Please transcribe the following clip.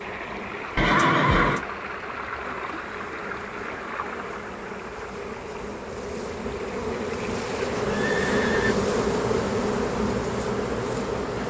(no speech)